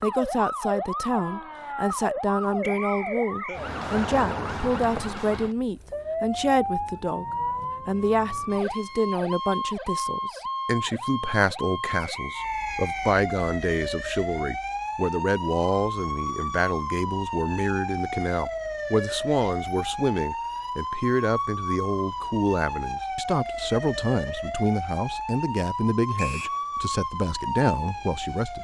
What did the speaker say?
They got outside the town and sat down under an old wall, and Jack pulled out his bread and meat and shared with the dog, and the ass made his dinner in a bunch of thistles. And she flew past old castles of bygone days of chivalry, where the red walls and the embattled gables were mirrored in the canal, where the swans were swimming and peered up into the old cool avenues. She stopped several times between the house and the gap in the big hedge to set the basket down while she rested.